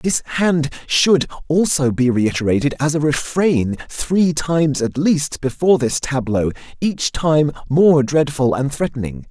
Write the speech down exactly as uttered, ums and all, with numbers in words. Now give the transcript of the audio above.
This hand should also be reiterated as a refrain three times at least before this tableau, each time more dreadful and threatening.